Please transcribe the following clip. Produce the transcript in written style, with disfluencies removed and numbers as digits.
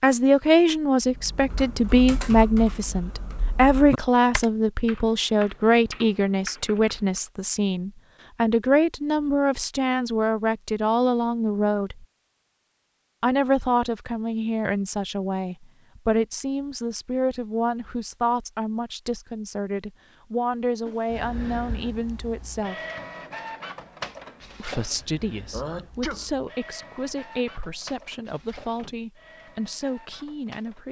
as the occasion was expected to be magnificent. Every class of the people showed great eagerness to witness the scene, and a great number of stands were erected all along the road. I never thought of coming here in such a way, but it seems the spirit of one whose thoughts are much disconcerted wanders away unknown even to itself. Fastidious, with so exquisite a perception of the faulty, and so keen an appreciation